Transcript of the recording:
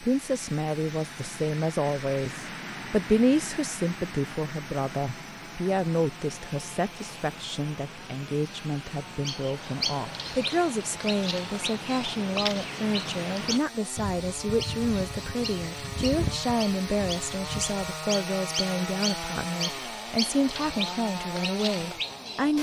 Princess Mary was the same as always, but beneath her sympathy for her brother, Pierre noticed her satisfaction that the engagement had been broken off. The girls exclaimed over the Circassian walnut furniture and could not decide as to which room was the prettier. She looked shy and embarrassed when she saw the 4 girls bearing down upon her, and seemed half inclined to run away.